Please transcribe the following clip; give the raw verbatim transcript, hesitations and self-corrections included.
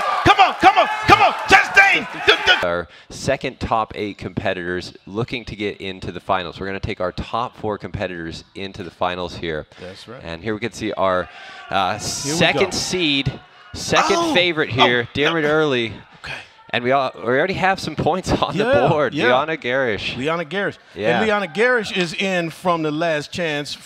Come on, come on, come on, Chastain! Our second top eight competitors looking to get into the finals. We're going to take our top four competitors into the finals here. That's right. And here we can see our uh, second seed, second oh, favorite here, oh, Dermot no. Early. Okay. And we, all, we already have some points on yeah, the board. Yeah. Liana Garish. Liana Garish. Yeah. And Liana Garish is in from the Last Chance.